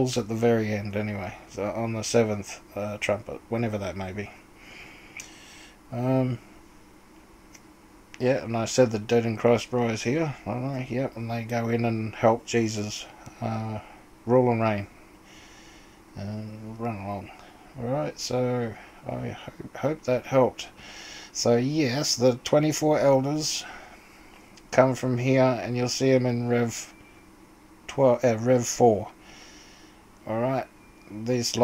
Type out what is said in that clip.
at the very end anyway, so on the 7th trumpet, whenever that may be. Yeah, and I said the dead in Christ rise here, yep, and they go in and help Jesus rule and reign. And run along. Alright, so I hope that helped. So yes, the 24 elders come from here, and you'll see them in Rev 4. Alright, these